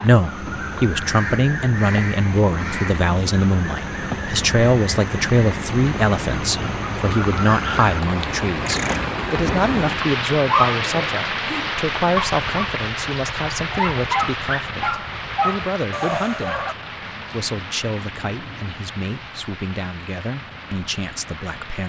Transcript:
No, he was trumpeting and running and roaring through the valleys in the moonlight. His trail was like the trail of 3 elephants, for he would not hide among the trees. It is not enough to be absorbed by your subject. To acquire self-confidence, you must have something in which to be confident. Little brother, good hunting, whistled Chill the Kite and his mate, swooping down together. Any chance the Black Panther